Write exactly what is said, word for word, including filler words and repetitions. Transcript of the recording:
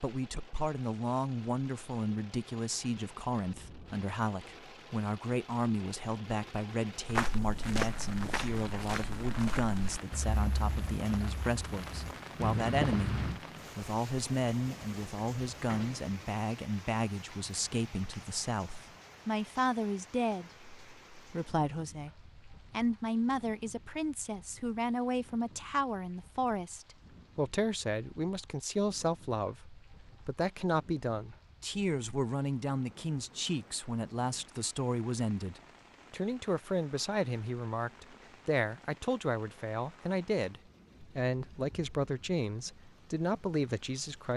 but we took part in the long, wonderful, and ridiculous siege of Corinth under Halleck, when our great army was held back by red tape, martinets, and the fear of a lot of wooden guns that sat on top of the enemy's breastworks, while that enemy, with all his men and with all his guns and bag and baggage, was escaping to the south. My father is dead, replied Jose, and my mother is a princess who ran away from a tower in the forest. Voltaire said we must conceal self-love, but that cannot be done. Tears were running down the king's cheeks when at last the story was ended. Turning to a friend beside him, he remarked, "There, I told you I would fail, and I did," and, like his brother James, did not believe that Jesus Christ